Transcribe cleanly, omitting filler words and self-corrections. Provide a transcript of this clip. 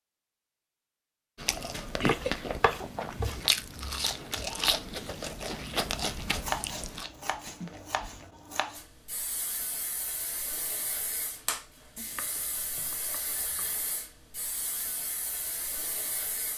(no speech)